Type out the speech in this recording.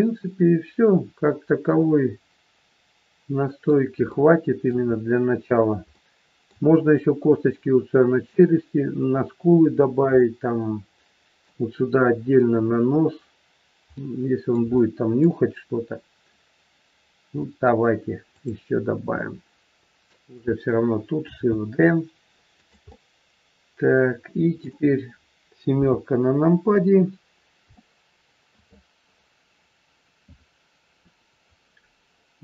В принципе, и все. Как таковой настойки хватит именно для начала. Можно еще косточки у царной челюсти, на скулы добавить, там вот сюда отдельно на нос, если он будет там нюхать что-то. Ну, давайте еще добавим. Уже все равно тут СФД. Так, и теперь 7 на нампаде.